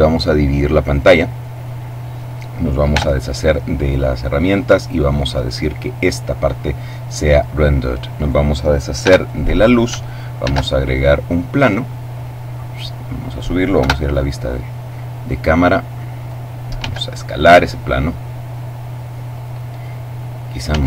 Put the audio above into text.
Vamos a dividir la pantalla, nos vamos a deshacer de las herramientas y vamos a decir que esta parte sea rendered. Nos vamos a deshacer de la luz, vamos a agregar un plano, vamos a subirlo, vamos a ir a la vista de cámara, vamos a escalar ese plano, quizá